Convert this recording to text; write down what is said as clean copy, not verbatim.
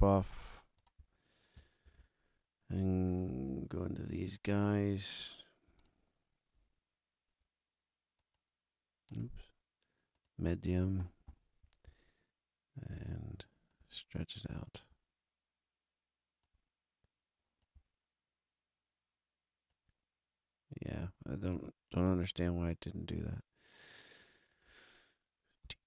buff. And go into these guys. Oops. Medium. And stretch it out. Yeah, I don't understand why it didn't do that.